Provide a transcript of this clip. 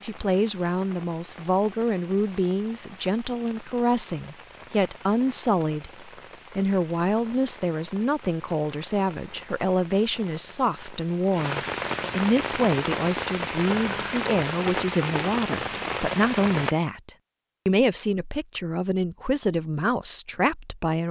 She plays round the most vulgar and rude beings, gentle and caressing, yet unsullied. In her wildness there is nothing cold or savage. Her elevation is soft and warm. In this way the oyster breathes the air which is in the water. But not only that. You may have seen a picture of an inquisitive mouse trapped by an